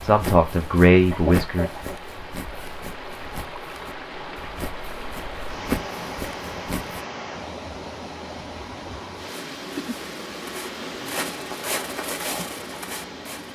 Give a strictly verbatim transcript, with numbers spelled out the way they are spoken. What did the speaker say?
Some talked of grey, bewhiskered.